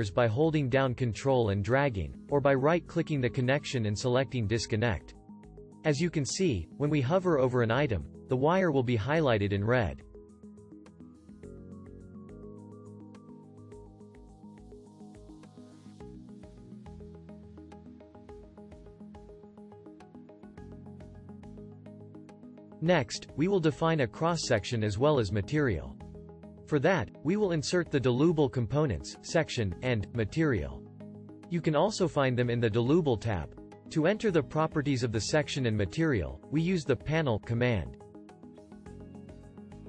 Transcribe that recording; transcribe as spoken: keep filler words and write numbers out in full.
by holding down Control and dragging, or by right-clicking the connection and selecting Disconnect. As you can see, when we hover over an item, the wire will be highlighted in red. Next, we will define a cross-section as well as material. For that, we will insert the Deliverable Components section, and Material. You can also find them in the Deliverable tab. To enter the properties of the section and material, we use the Panel command.